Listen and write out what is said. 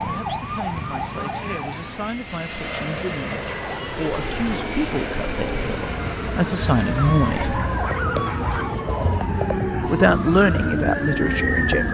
Perhaps the cutting of my slave's hair was a sign of my approaching doom, or accused people cut their hair as a sign of mourning, without learning about literature in general.